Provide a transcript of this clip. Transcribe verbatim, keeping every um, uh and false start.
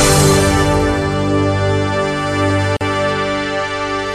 (no speech)